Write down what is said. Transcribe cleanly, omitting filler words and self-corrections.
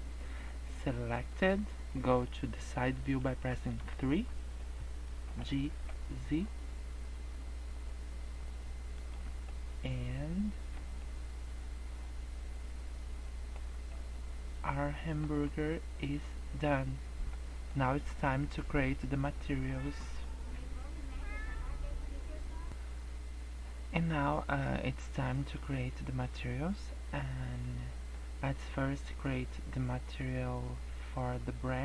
Selected, go to the side view by pressing 3, G, Z, and our hamburger is done. Now it's time to create the materials. And now it's time to create the materials, and let's first create the material for the bread.